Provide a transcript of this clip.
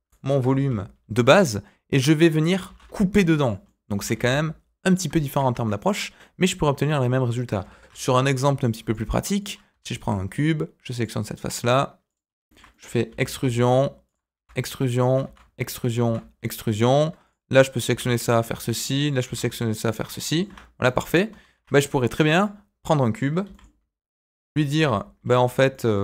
mon volume de base et je vais venir couper dedans. Donc c'est quand même un petit peu différent en termes d'approche, mais je pourrais obtenir les mêmes résultats. Sur un exemple un petit peu plus pratique, si je prends un cube, je sélectionne cette face-là, je fais extrusion, extrusion, extrusion, extrusion. Là, je peux sélectionner ça, faire ceci. Là, je peux sélectionner ça, faire ceci. Voilà, parfait. Bah, je pourrais très bien prendre un cube, lui dire, bah, en fait,